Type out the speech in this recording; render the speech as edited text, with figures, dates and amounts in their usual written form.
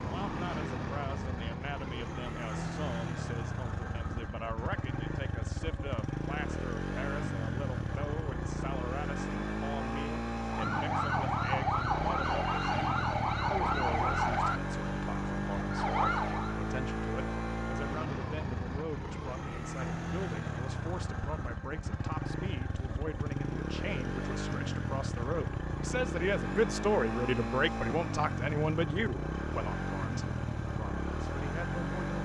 Well, I'm not as impressed in the anatomy of them as some, says Uncle Hemsley, but I reckon you take a sift of plaster of Paris and a little dough and saleratus and cornmeal and mix them with eggs and water bubbles. Those more or less used to answer the box from Martin, so I paid no attention to it. As I rounded a bend in the road which brought me inside of the building, I was forced to put on my brakes at top speed to avoid running into a chain which was stretched across the road. He says that he has a good story ready to break, but he won't talk to anyone but you. Well, on Barnes. But he had no more than